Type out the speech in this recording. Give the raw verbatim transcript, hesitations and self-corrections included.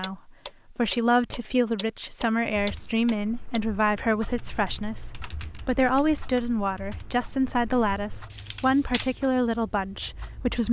now, for she loved to feel the rich summer air stream in and revive her with its freshness. But there always stood in water, just inside the lattice, one particular little bunch, which was